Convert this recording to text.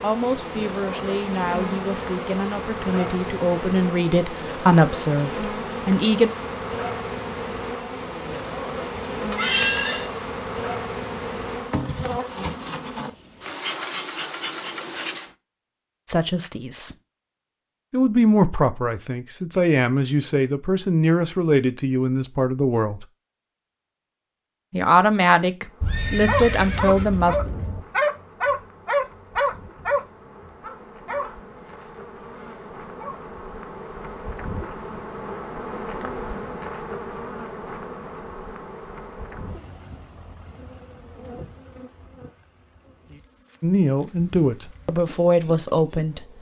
Almost feverishly now he was seeking an opportunity to open and read it unobserved. An eager such as these. It would be more proper, I think, since I am, as you say, the person nearest related to you in this part of the world. The automatic lifted until the muzzle. Kneel and do it. Before it was opened.